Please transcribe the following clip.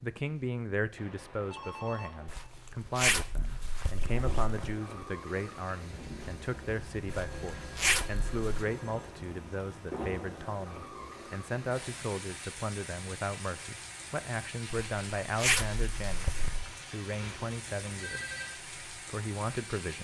The king being thereto disposed beforehand, complied with them, and came upon the Jews with a great army, and took their city by force, and slew a great multitude of those that favored Ptolemy, and sent out his soldiers to plunder them without mercy. What actions were done by Alexander Jannaeus, who reigned 27 years, for he wanted provision.